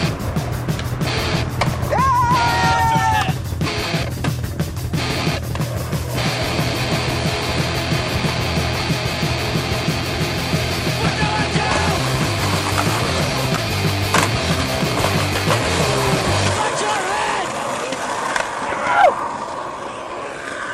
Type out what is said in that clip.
(no speech)